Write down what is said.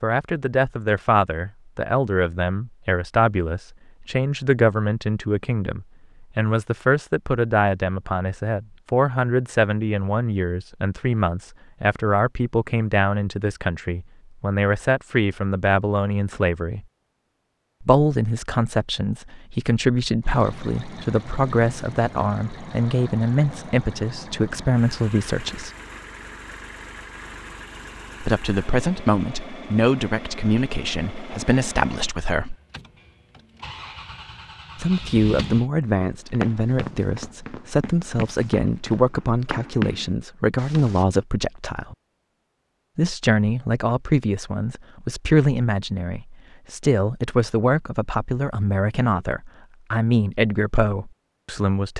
For after the death of their father, the elder of them, Aristobulus, changed the government into a kingdom, and was the first that put a diadem upon his head. 471 years and 3 months after our people came down into this country, when they were set free from the Babylonian slavery. Bold in his conceptions, he contributed powerfully to the progress of that arm and gave an immense impetus to experimental researches. But up to the present moment, no direct communication has been established with her. Some few of the more advanced and inveterate theorists set themselves again to work upon calculations regarding the laws of projectile. This journey, like all previous ones, was purely imaginary. Still, it was the work of a popular American author. I mean Edgar Poe. Jerusalem was